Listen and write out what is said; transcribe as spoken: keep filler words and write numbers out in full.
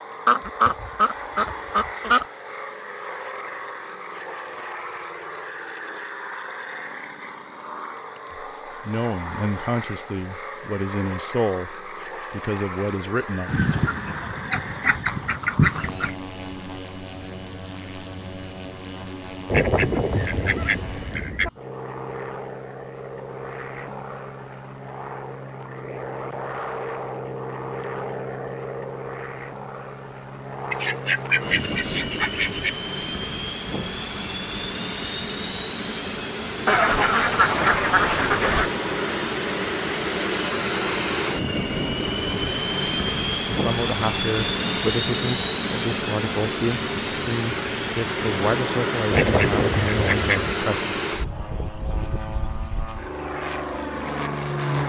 Knowing unconsciously what is in his soul because of what is written on it. Some of the hackers with assistance of this radical team to get the wider circulation of the